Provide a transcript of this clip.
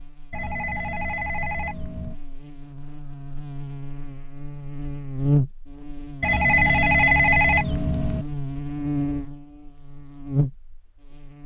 (no speech)